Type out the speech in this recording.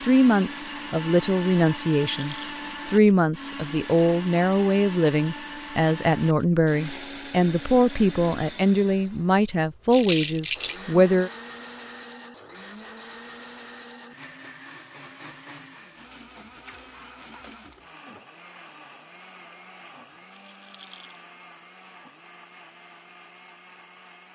3 months of little renunciations, 3 months of the old narrow way of living as at Norton Bury, and the poor people at Enderley might have full wages whether